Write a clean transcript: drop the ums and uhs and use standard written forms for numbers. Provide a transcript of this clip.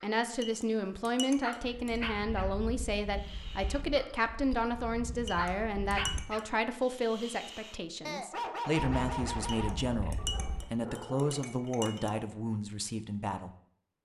And as to this new employment I've taken in hand, I'll only say that I took it at Captain Donathorne's desire, and that I'll try to fulfill his expectations. Later, Matthews was made a general, and at the close of the war died of wounds received in battle.